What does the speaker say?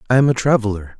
I am a traveler.